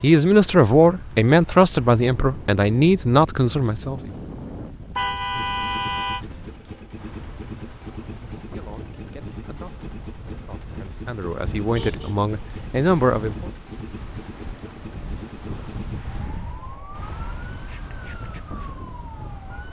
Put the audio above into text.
He is Minister of War, a man trusted by the Emperor, and I need not concern myself. Andrew, as he waited among a number of important...